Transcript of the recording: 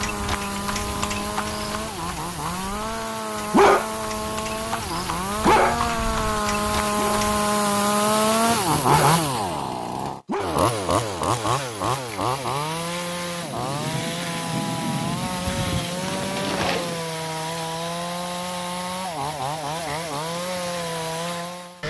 (no speech)